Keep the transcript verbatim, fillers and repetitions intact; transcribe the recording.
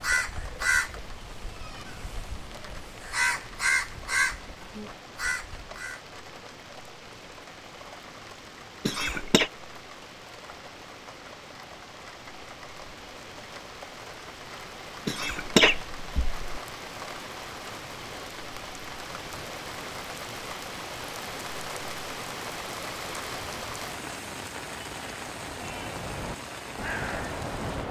(no speech)